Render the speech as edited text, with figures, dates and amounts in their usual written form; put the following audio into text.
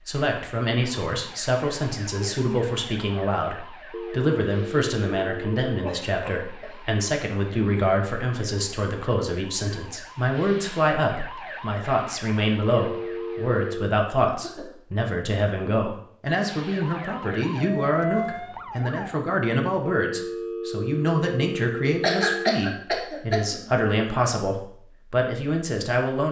Select from any source several sentences suitable for speaking aloud. Deliver them first in the manner condemned in this chapter, and second with due regard for emphasis toward the close of each sentence. My words fly up, my thoughts remain below. Words without thoughts never to heaven go. And as for being her property, you are a Knook, and the natural guardian of all birds, so you know that Nature created us free. It is utterly impossible, but if you insist I will loan